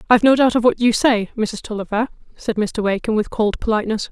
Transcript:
"I've no doubt of what you say, Mrs. Tulliver," said Mr. Wakem with cold politeness.